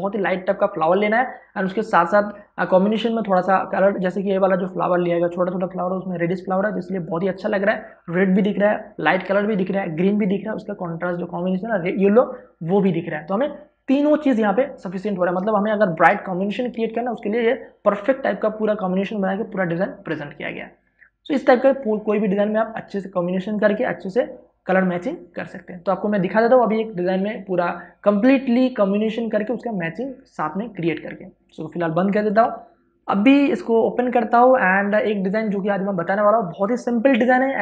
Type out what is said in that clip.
बहुत ही light type का flower लेना है एंड उसके साथ साथ कॉम्बिनेशन में थोड़ा सा कलर, जैसे कि ये वाला जो फ्लावर लिया गया छोटा छोटा फ्लावर है उसमें रेडिश फ्लावर है, जिसलिए बहुत ही अच्छा लग रहा है। रेड भी दिख रहा है, लाइट कलर भी दिख रहा है, ग्रीन भी दिख रहा है, उसका कॉन्ट्रास्ट जो कॉम्बिनेशन है येलो वो भी दिख रहा है। तो हमें तीनों चीज़ यहाँ पे सफिशिएंट हो रहा है, मतलब हमें अगर ब्राइट कॉम्बिनेशन क्रिएट करना है उसके लिए ये परफेक्ट टाइप का पूरा कॉम्बिनेशन बना के पूरा डिज़ाइन प्रेजेंट किया गया है। तो इस टाइप का कोई भी डिज़ाइन में आप अच्छे से कॉम्बिनेशन करके अच्छे से कलर मैचिंग कर सकते हैं। तो आपको मैं दिखा देता हूँ अभी एक डिज़ाइन में पूरा कंप्लीटली कॉम्बिनेशन करके उसका मैचिंग साथ में क्रिएट करके। सो फिलहाल बंद कर देता हूँ, अभी इसको ओपन करता हूँ एंड एक डिज़ाइन जो कि आज मैं बताने वाला हूँ बहुत ही सिंपल डिज़ाइन है